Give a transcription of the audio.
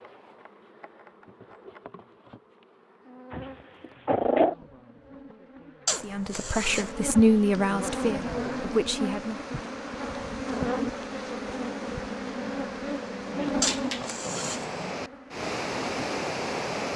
Under the pressure of this newly aroused fear, of which he had not.